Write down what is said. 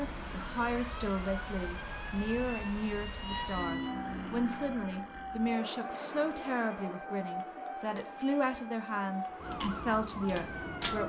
Higher still they flew, nearer and nearer to the stars, when suddenly the mirror shook so terribly with grinning that it flew out of their hands and fell to the earth, where